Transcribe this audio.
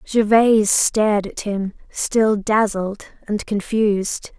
Gervais stared at him, still dazzled and confused.